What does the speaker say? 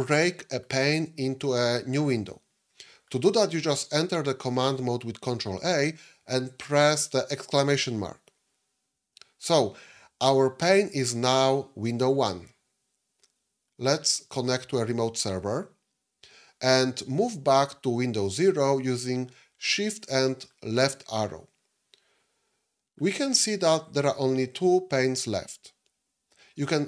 break a pane into a new window. To do that, you just enter the command mode with Ctrl-A and press the exclamation mark. So, our pane is now window 1. Let's connect to a remote server and move back to window 0 using Shift and left arrow. We can see that there are only 2 panes left. You can